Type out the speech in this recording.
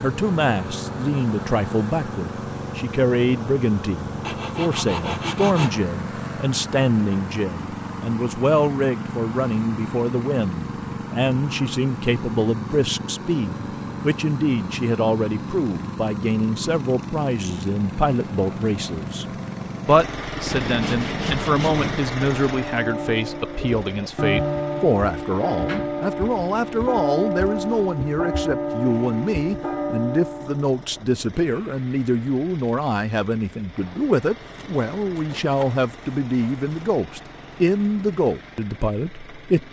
Her two masts leaned a trifle backward. She carried brigantine, foresail, storm jib, and standing jib, and was well rigged for running before the wind, and she seemed capable of brisk speed, which indeed she had already proved by gaining several prizes in pilot boat races. "But," said Denton, and for a moment his miserably haggard face appealed against fate, "for after all, there is no one here except you and me, and if the notes disappear, and neither you nor I have anything to do with it, well, we shall have to believe in the ghost." "In the ghost," said the pilot. "It